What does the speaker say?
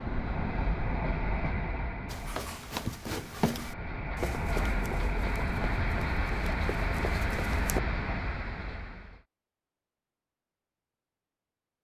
(no speech)